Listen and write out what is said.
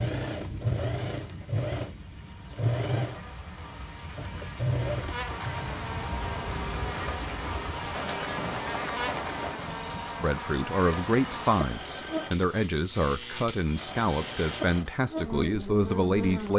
Breadfruit are of great size, and their edges are cut and scalloped as fantastically as those of a lady's